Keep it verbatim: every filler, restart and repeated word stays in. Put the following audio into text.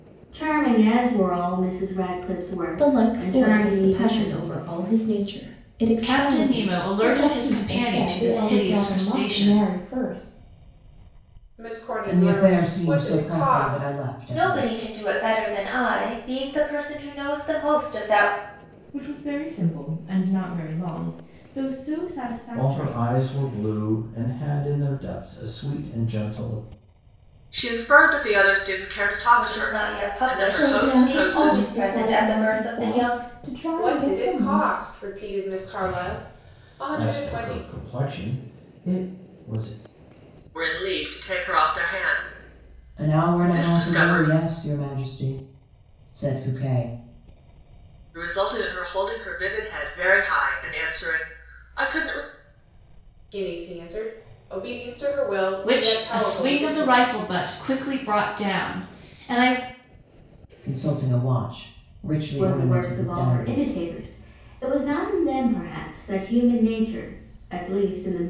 Charming as were all Missus Radcliffe's works, the luck forces the passion over all his nature. It Captain Nemo alerted his companion to this hideous crustacean. Miss Cornelia, and the affair seemed so pressing that I left. Nobody can do it better than I, being the person who knows the most of that. Which was very simple and not very long, though so satisfactory. All her eyes were blue and had in their depths a sweet and gentle. She inferred that the others didn't care to talk to her, not yet and that her host and hostess present at the birth of the young. What did it cost? Repeated Miss Carlyle. one hundred twenty. As for her complexion, it was. We're in league to take her off their hands. An hour and a half ago, yes, Your Majesty, said Fouquet. It resulted in her holding her vivid head very high and answering, I couldn't. Re Guineas, he answered. Obedience to her will, which a swing of the rifle butt quickly brought down, and I consulting a watch, richly ornamented with diamonds. Indicators. It was not in them, perhaps, that human nature, at least in the